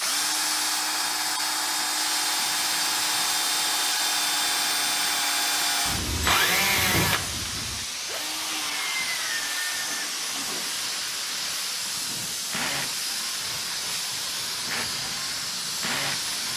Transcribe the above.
(no speech)